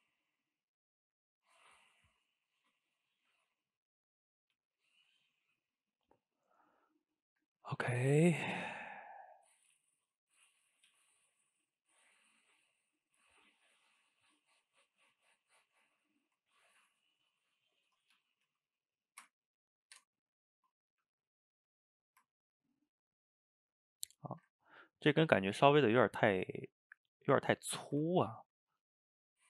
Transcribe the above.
Okay.这根感觉稍微的有点太粗啊。